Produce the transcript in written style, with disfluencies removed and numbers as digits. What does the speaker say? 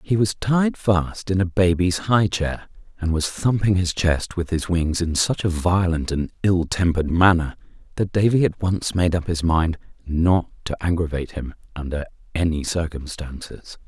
He was tied fast in a baby's high chair and was thumping his chest with his wings in such a violent and ill-tempered manner that Davy at once made up his mind not to aggravate him under any circumstances.